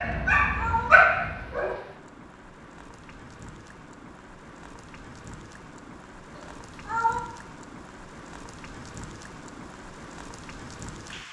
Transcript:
(no speech)